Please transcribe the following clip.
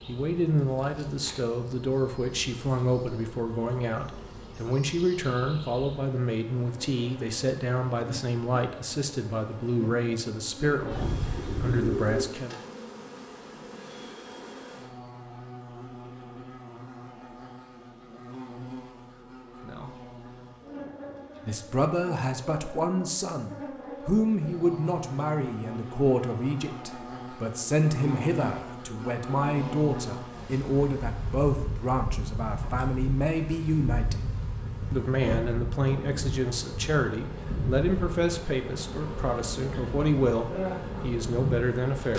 He waited in the light of the stove, the door of which she flung open before going out, and when she returned, followed by the maiden with tea, they sat down by the same light, assisted by the blue rays of a spirit lamp under the brass kettle. This brother has but one son, whom he would not marry in the court of Egypt, but sent him hither to wed my daughter, in order that both branches of our family may be united. The man, in the plain exigence of charity, let him profess Papist or Protestant or what he will, he is no better than a Pharisee.